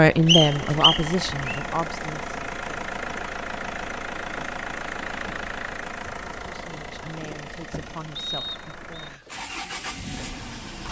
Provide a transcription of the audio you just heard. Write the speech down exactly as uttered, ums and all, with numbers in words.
in them of opposition, of obstinacy, which a man takes upon himself to perform.